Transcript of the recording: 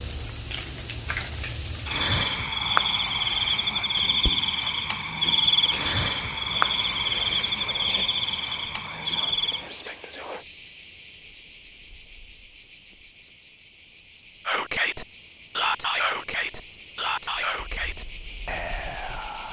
Locate.